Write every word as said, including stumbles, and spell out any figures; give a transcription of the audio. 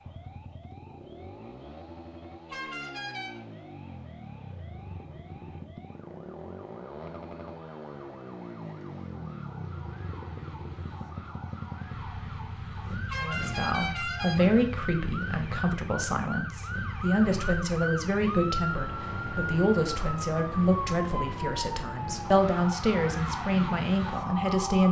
Style. A very creepy, uncomfortable silence. The youngest twin sailor was very good-tempered, but the oldest twin sailor can look dreadfully fierce at times. Fell downstairs and sprained my ankle and had to stay in